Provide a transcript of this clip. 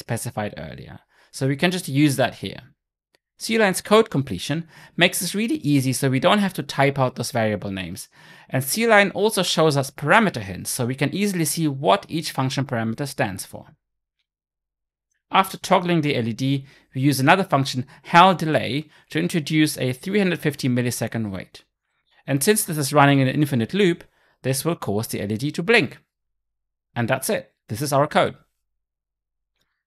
specified earlier. So we can just use that here. CLine's code completion makes this really easy so we don't have to type out those variable names. And CLine also shows us parameter hints so we can easily see what each function parameter stands for. After toggling the LED, we use another function, HAL_delay, to introduce a 350 millisecond wait. And since this is running in an infinite loop, this will cause the LED to blink. And that's it. This is our code.